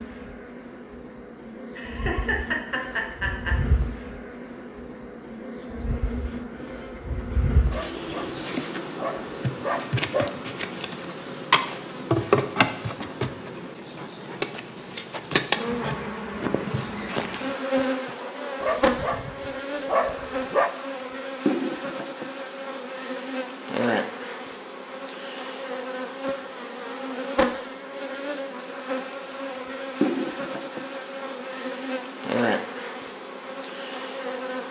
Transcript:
Alright. Alright.